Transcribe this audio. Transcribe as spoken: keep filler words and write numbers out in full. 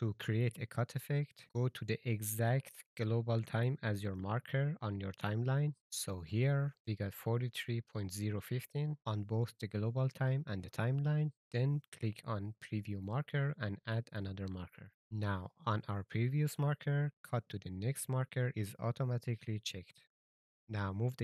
to create a cut effect, go to the exact global time as your marker on your timeline. So here we got forty-three point zero one five on both the global time and the timeline. Then click on preview marker and add another marker. Now on our previous marker, cut to the next marker is automatically checked. Now move the